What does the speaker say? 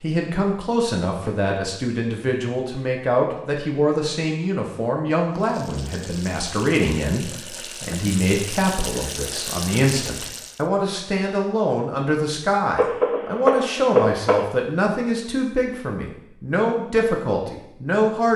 He had come close enough for that astute individual to make out that he wore the same uniform young Gladwin had been masquerading in, and he made capital of this on the instant. I want to stand alone under the sky. I want to show myself that nothing is too big for me, no difficulty, no hardship.